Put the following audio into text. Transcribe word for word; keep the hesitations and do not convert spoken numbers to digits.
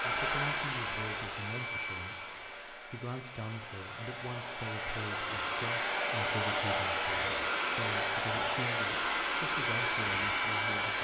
After pronouncing these words of immense assurance, he glanced down at her and at once fell a prey to distress and servitude and fear, so that it seemed that, just as I feel initially heard the